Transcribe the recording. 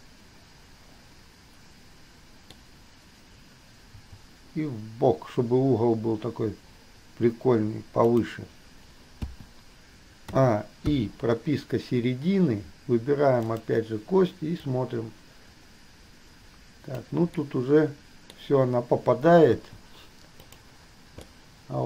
И в бок, чтобы угол был такой прикольный, повыше. И прописка середины. Выбираем опять же кость и смотрим. Так, ну тут уже все она попадает.